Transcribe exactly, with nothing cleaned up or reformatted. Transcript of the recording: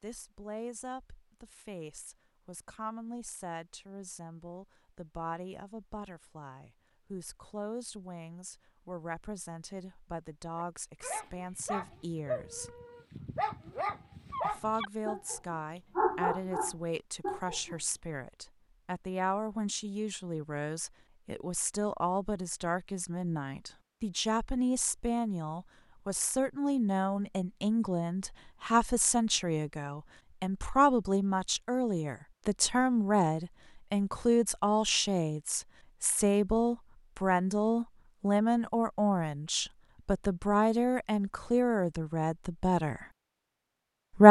This blaze up the face was commonly said to resemble the body of a butterfly, whose closed wings were represented by the dog's expansive ears. A fog-veiled sky added its weight to crush her spirit. At the hour when she usually rose, it was still all but as dark as midnight. The Japanese Spaniel was certainly known in England half a century ago, and probably much earlier. The term red includes all shades, sable, brindle, lemon, or orange, but the brighter and clearer the red, the better.